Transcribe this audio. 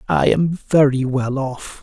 I am very well off.